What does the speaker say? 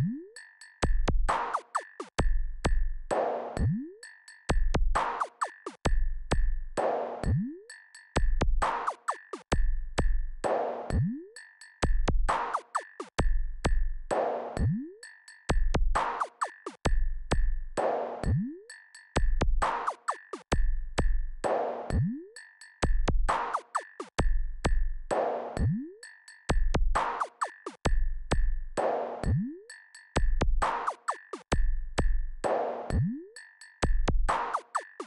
(no speech)